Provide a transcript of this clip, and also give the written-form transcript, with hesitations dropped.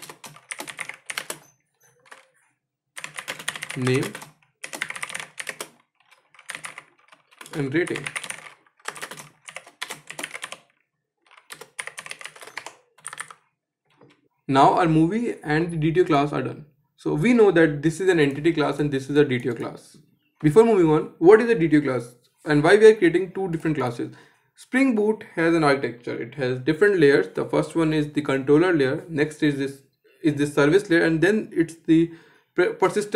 name and rating. Now our movie and the DTO class are done. So we know that this is an entity class and this is a DTO class. Before moving on, what is a DTO class and why we are creating two different classes? Spring Boot has an architecture. It has different layers. The first one is the controller layer. Next is this service layer, and then it's the persistent